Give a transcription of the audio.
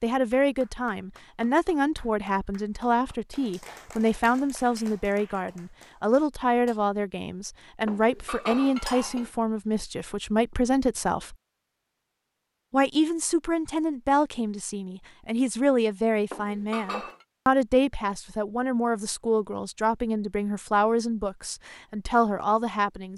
They had a very good time, and nothing untoward happened until after tea, when they found themselves in the berry garden, a little tired of all their games, and ripe for any enticing form of mischief which might present itself. "Why, even Superintendent Bell came to see me, and he's really a very fine man." Not a day passed without one or more of the schoolgirls dropping in to bring her flowers and books, and tell her all the happenings